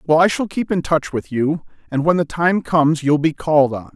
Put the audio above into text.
Well, I shall keep in touch with you, and when the time comes, you'll be called on.